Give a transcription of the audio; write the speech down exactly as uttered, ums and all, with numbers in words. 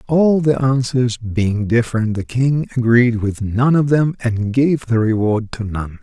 All the answers being different, the king agreed with none of them and gave the reward to none.